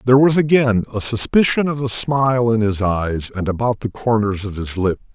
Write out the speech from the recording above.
There was again a suspicion of a smile in his eyes and about the corners of his lips.